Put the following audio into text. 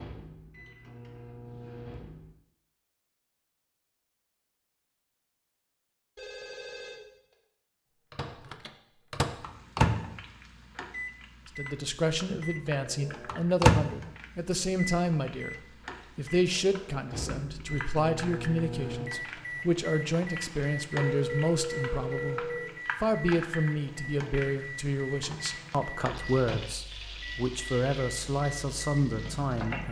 At the discretion of advancing another 100. At the same time, my dear, if they should condescend to reply to your communications, which our joint experience renders most improbable, far be it from me to be a barrier to your wishes. Sharp-cut words, which forever slice asunder time